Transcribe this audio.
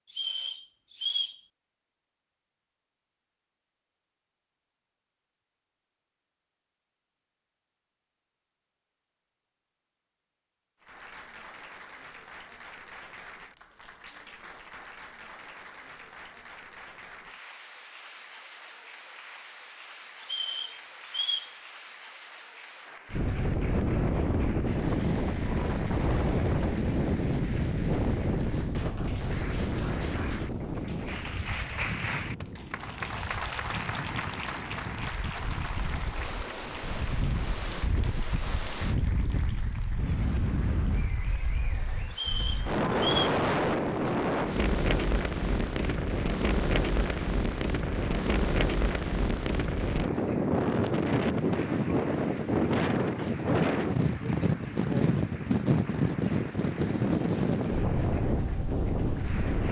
(no speech)